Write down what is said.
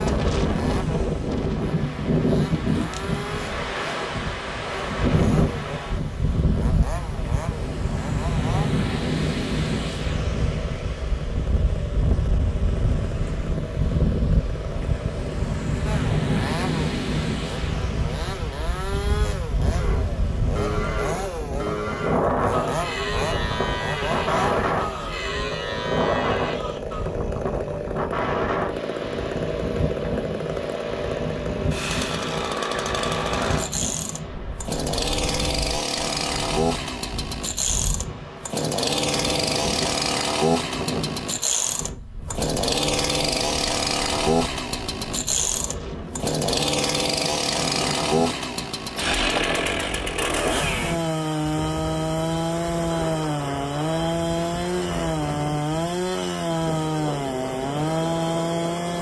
(no speech)